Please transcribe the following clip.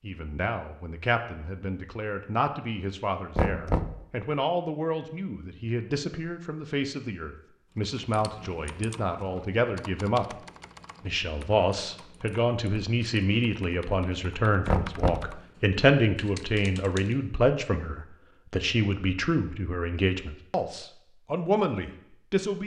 Even now, when the captain had been declared not to be his father's heir, and when all the world knew that he had disappeared from the face of the earth, Mrs. Mountjoy did not altogether give him up. Michel Voss had gone to his niece immediately upon his return from his walk, intending to obtain a renewed pledge from her that she would be true to her engagement. False, unwomanly, disobedient.